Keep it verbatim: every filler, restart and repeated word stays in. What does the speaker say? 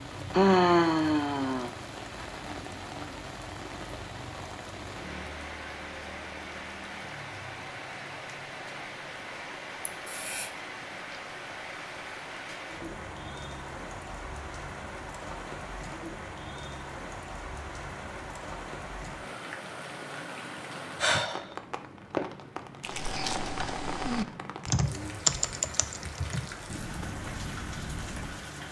Mm.